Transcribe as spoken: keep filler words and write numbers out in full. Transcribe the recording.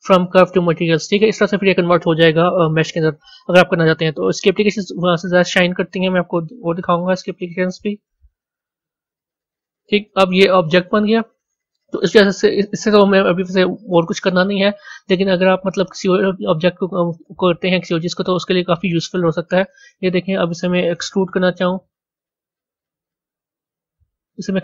From curve to materials, ठीक है। इस तरह से फिर ये कन्वर्ट हो जाएगा मैश के अंदर अगर आप करना चाहते हैं तो। इसकी एप्लीकेशन वहां से ज़्यादा शाइन करती हैं, मैं आपको वो दिखाऊंगा इसकी एप्लीकेशंस भी, ठीक। अब ये ऑब्जेक्ट बन गया, तो इस वजह से इससे तो हमें अभी से और कुछ करना नहीं है, लेकिन अगर आप मतलब किसी ऑब्जेक्ट को करते हैं किसी चीज़ को तो उसके लिए काफ़ी यूजफुल हो सकता है। ये देखें, अब इसे मैं एक्सट्रूड करना चाहूँ, इसे मैं